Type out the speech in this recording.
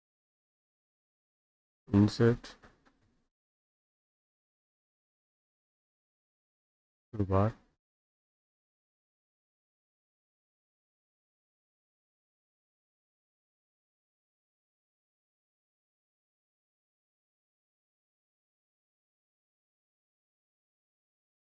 insert toolbar,